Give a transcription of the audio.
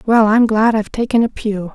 Well, I'm glad I've taken a pew.